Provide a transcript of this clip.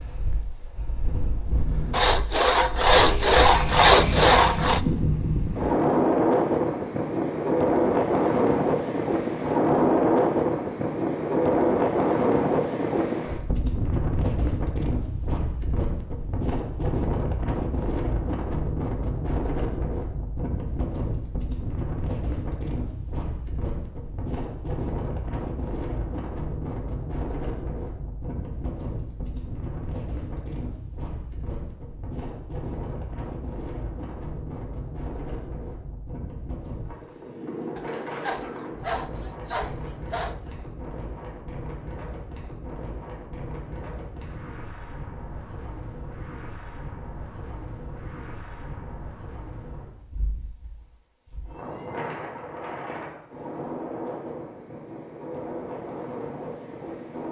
(no speech)